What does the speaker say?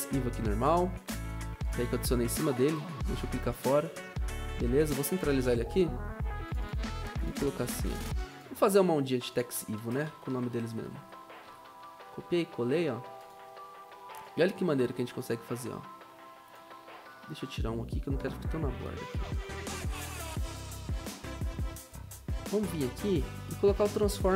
esquiva aqui normal. E aí que eu adicionei em cima dele. Deixa eu clicar fora. Beleza, vou centralizar ele aqui. Vou colocar assim. Vou fazer uma ondinha de Tex Evo, né? Com o nome deles mesmo. Copiei, colei, ó. E olha que maneiro que a gente consegue fazer, ó. Deixa eu tirar um aqui que eu não quero ficar tão na borda. Vamos vir aqui e colocar o Transform